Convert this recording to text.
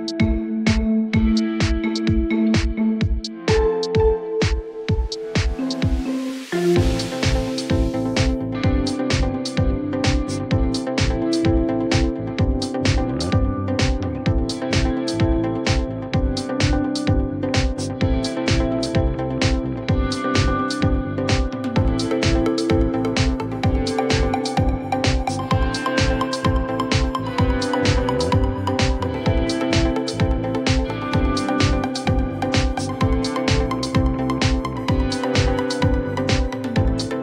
(no speech)